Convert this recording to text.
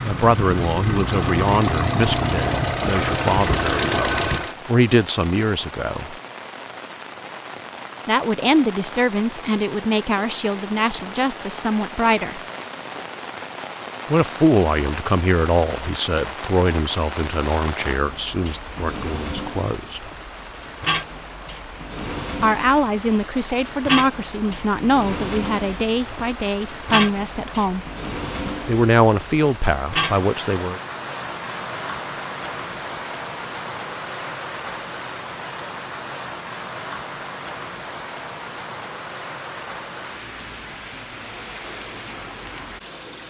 My brother-in-law, who lives over yonder, Mr. Dan, knows your father very well, or he did some years ago. That would end the disturbance, and it would make our shield of national justice somewhat brighter. What a fool I am to come here at all, he said, throwing himself into an armchair as soon as the front door was closed. Our allies in the crusade for democracy must not know that we had a day-by-day unrest at home. They were now on a field path by which they were...